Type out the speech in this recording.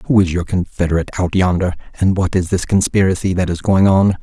Who is your confederate out yonder, and what is this conspiracy that is going on?